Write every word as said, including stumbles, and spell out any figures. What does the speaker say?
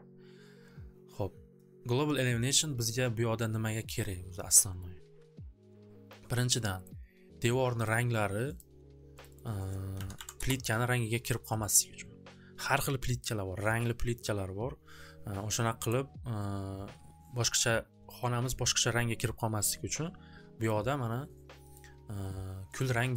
Xo'p, global elimination bizga bu yoqda nimaga kerak o'zi asosiy? Birinchidan, devorning ranglari plitkani rangiga kirib qolmasligi uchun. Har xil plitkalar bor, rangli plitkalar bor. O'shana qilib boshqacha xonamiz boshqacha rangga kirib qolmasligi uchun bu yoqda mana kul rang